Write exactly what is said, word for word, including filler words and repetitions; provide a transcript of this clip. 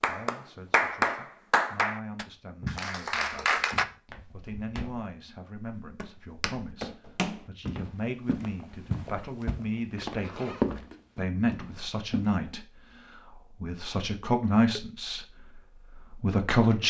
All said Sir Tristram, now I understand the manner of your boasting, but in any wise have remembrance of your promise that ye have made with me to do battle with me this day fortnight. They met with such a knight, with such a cognisance, with a covered